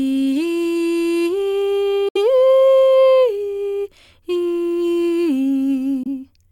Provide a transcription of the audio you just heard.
(no speech)